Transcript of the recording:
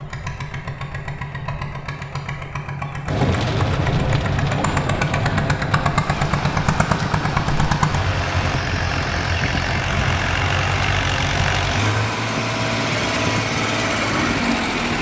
(no speech)